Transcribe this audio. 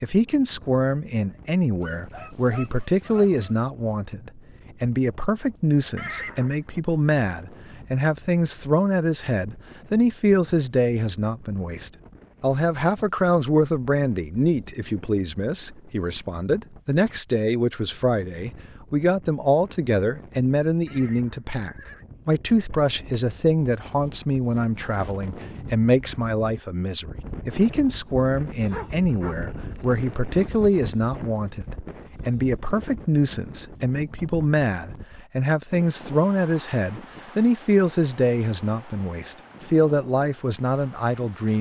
If he can squirm in anywhere where he particularly is not wanted, and be a perfect nuisance and make people mad and have things thrown at his head, then he feels his day has not been wasted. "I'll have half a crown's worth of brandy, neat, if you please, miss," he responded. The next day, which was Friday, we got them all together and met in the evening to pack. My toothbrush is a thing that haunts me when I'm traveling and makes my life a misery. If he can squirm in anywhere where he particularly is not wanted, and be a perfect nuisance and make people mad and have things thrown at his head, then he feels his day has not been wasted. Feel that life was not an idle dream